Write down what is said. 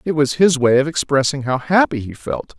It was his way of expressing how happy he felt.